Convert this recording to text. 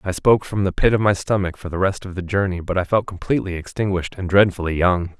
I spoke from the pit of my stomach for the rest of the journey, but I felt completely extinguished and dreadfully young.